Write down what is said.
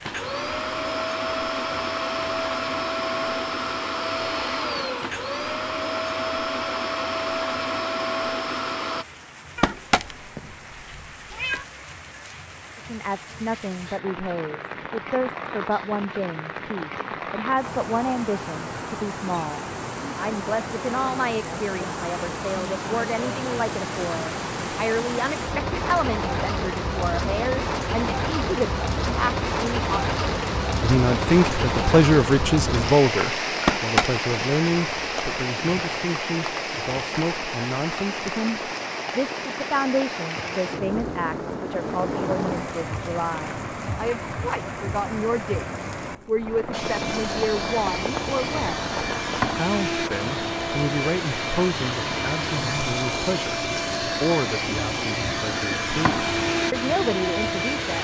It can ask nothing but repose. It thirsts for but one thing, peace. It has but one ambition, to be small. I'm blessed if in all my experience I ever sailed athwart anything like it afore. Entirely unexpected elements have entered into our affairs, and seemed to act in concert. I do not think that the pleasure of riches is vulgar, while the pleasure of learning, that there is no distinction, is all smoke and nonsense to him. This is the foundation of those famous acts which are called the ordinances of July. I have quite forgotten your date. Were you a success in the year 1, or when? How, then, can you be right in supposing that the absence of pain is pleasure, or that the absence of pleasure is pain? There's nobody to introduce us.